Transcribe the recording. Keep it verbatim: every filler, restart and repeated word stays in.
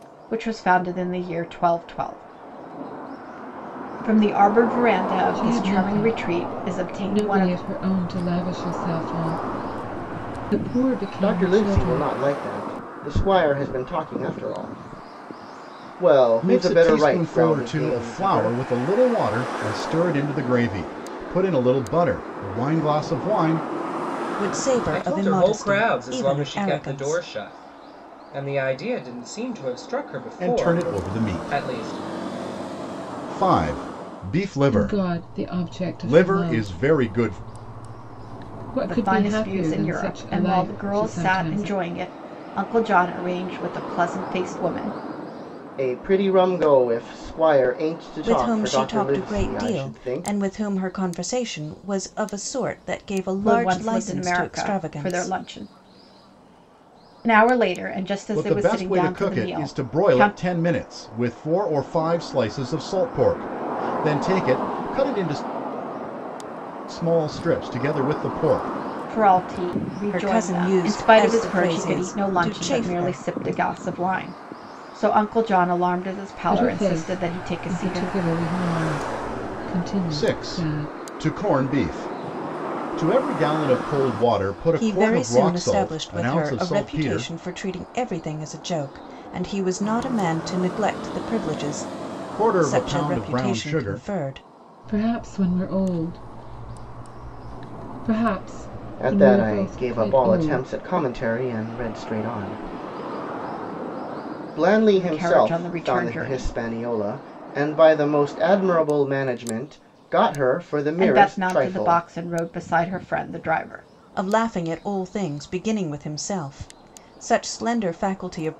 which was founded in the year twelve twelve. From the arbored veranda of this charming retreat is obtained no one of her own to lavish herself on. The poor became Doctor Lindsay will not like that. The squire has been talking after all. Well, mix a, a teaspoonful or two of flour with a little water and stir it into the gravy. Put in a little butter, a wine glass of wine. Would savor of immodesty, whole crowds as long as she arrogance. kept the door shut. And the idea didn't seem to have struck her before. And turn it over the meat. At least. Five. Beef liver. God, the object of liver love. is very good. What the could finest be views in Europe, and while the girls sat enjoying it, Uncle John arranged with a pleasant-faced woman. A pretty rum go if Squire ain't to talk for Doctor With whom she talked Lindsay, a great deal, and with whom her conversation was of a sort that gave a large license to extravagance. For their luncheon. An hour later, and just as but they were sitting down to the meal, the best way to cook it is to broil it ten minutes with four or five slices of salt pork. Then take it, cut it into small strips together with the pork. Ferralti rejoined them. In spite of his purge, he could eat no luncheon but merely sipped a glass of wine. So Uncle John, alarmed at his pallor, insisted that he take a seat. Six. To corn beef. To every gallon of cold water, put a he quart of rock salt, an ounce of saltpeter. He very soon established with her a reputation for treating everything as a joke, and he was not a man to neglect the privileges quarter of such a pound a of brown sugar. Conferred. Perhaps when we're old. Perhaps. At that I gave up all old. attempts at commentary and read straight on. Blandly himself founded the Hispaniola, and by the most admirable management, got her for the merest trifle. And Beth mounted the box and rode beside her friend, the driver. Of laughing at all things, beginning with himself. Such slender faculty of